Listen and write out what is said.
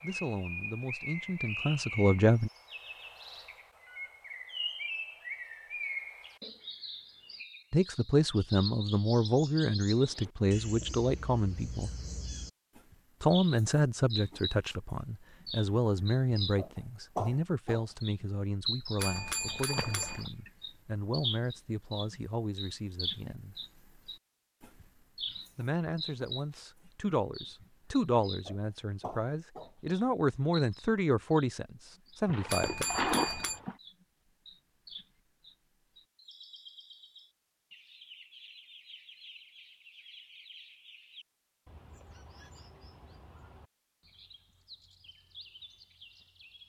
This alone, the most ancient and classical of Japanese. Takes the place with them of the more vulgar and realistic plays which delight common people. Solemn and sad subjects are touched upon, as well as merry and bright things, and he never fails to make his audience weep or laugh, according to his theme, and well merits the applause he always receives at the end. The man answers at once, $2. $2, you answer in surprise. It is not worth more than 30 or 40 cents. 75 cents.